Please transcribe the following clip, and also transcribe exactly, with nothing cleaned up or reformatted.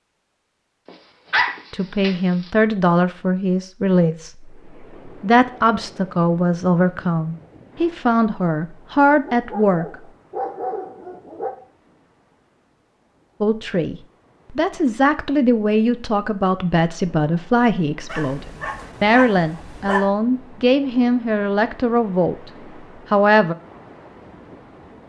to pay him thirty dollars for his release. That obstacle was overcome. He found her hard at work. Oh, three. That's exactly the way you talk about Betsy Butterfly, he exploded. Marilyn alone gave him her electoral vote. However,